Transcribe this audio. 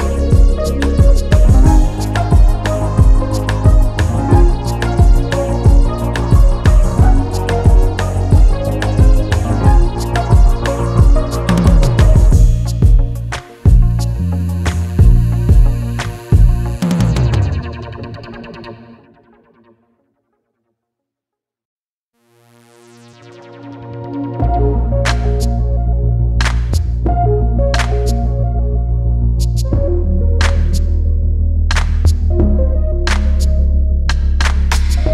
(no speech)